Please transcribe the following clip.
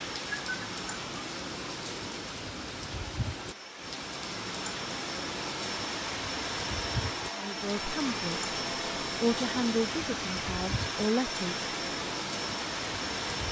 Label canvas, or to handle visiting cards or letters.